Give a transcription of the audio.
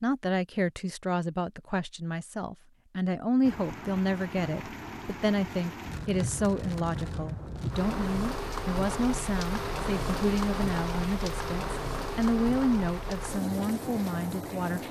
Not that I care 2 straws about the question myself, and I only hope they'll never get it. But then I think it is so illogical. You don't mean it. There was no sound, save the hooting of an owl in the distance, and the wailing note of some mournful-minded water